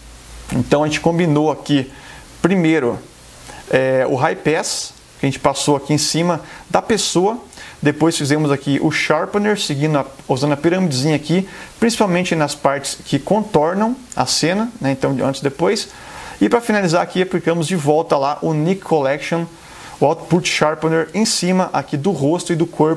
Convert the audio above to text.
Então a gente combinou aqui, primeiro, o High Pass, que a gente passou aqui em cima da pessoa. Depois fizemos aqui o Sharpener, usando a piramidezinha aqui, principalmente nas partes que contornam a cena, né? Então antes e depois. E para finalizar aqui, aplicamos de volta lá o Nik Collection, o Output Sharpener em cima aqui do rosto e do corpo